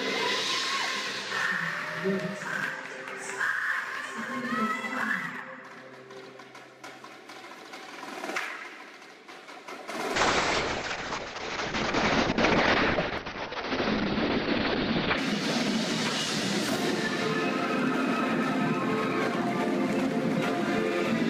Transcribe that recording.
(no speech)